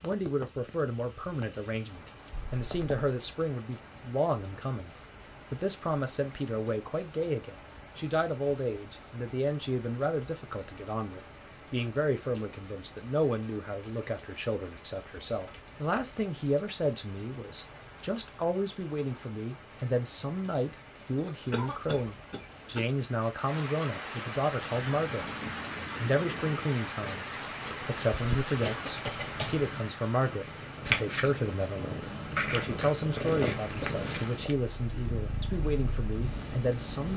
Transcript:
Wendy would have preferred a more permanent arrangement, and it seemed to her that spring would be long in coming. But this promise sent Peter away quite gay again. She died of old age, and at the end she had been rather difficult to get on with, being very firmly convinced that no one knew how to look after children except herself. The last thing he ever said to me was, "Just always be waiting for me, and then some night you will hear me crowing." Jane is now a common grown-up with a daughter called Margaret, and every spring cleaning time, except when he forgets, Peter comes for Margaret and takes her to the Neverland, where she tells him stories about himself to which he listens eagerly. "Be waiting for me, and then some